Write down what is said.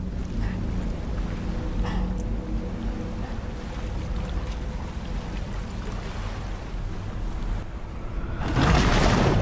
(no speech)